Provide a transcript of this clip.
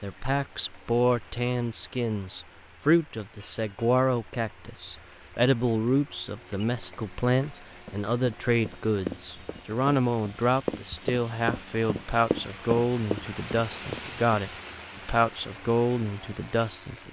Their packs bore tanned skins, fruit of the saguaro cactus, edible roots of the mescal plant, and other trade goods. Geronimo dropped the still half-filled pouch of gold into the dust and forgot it. The pouch of gold into the dust and